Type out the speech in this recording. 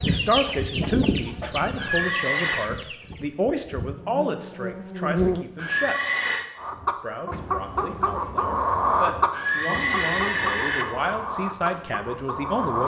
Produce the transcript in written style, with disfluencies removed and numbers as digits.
The starfish is too deep, try to pull the shells apart. The oyster, with all its strength, tries to keep them shut. Sprouts, broccoli, cauliflower. But long, long ago, the wild seaside cabbage was the only one